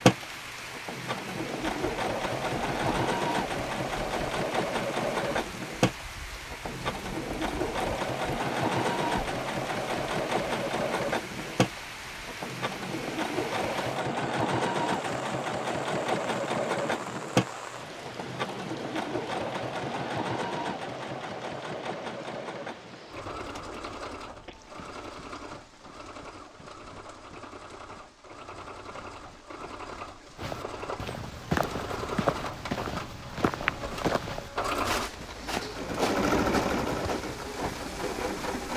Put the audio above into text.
(no speech)